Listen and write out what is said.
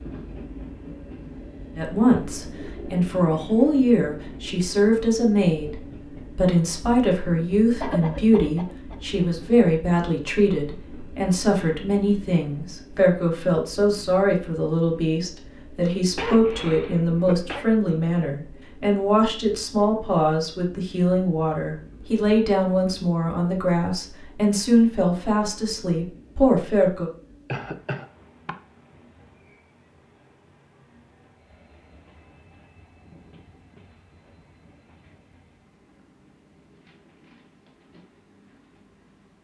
At once, and for a whole year she served as a maid, but in spite of her youth and beauty, she was very badly treated and suffered many things. Ferko felt so sorry for the little beast that he spoke to it in the most friendly manner and washed its small paws with the healing water. He lay down once more on the grass and soon fell fast asleep. Poor Ferko!